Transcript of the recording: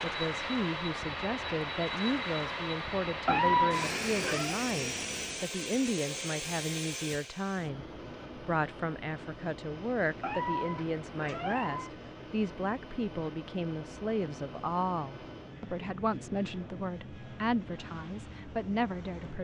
It was he who suggested that Negroes be imported to labor in the fields and mines, that the Indians might have an easier time. Brought from Africa to work, that the Indians might rest, these black people became the slaves of all. Robert had once mentioned the word advertise, but never dared to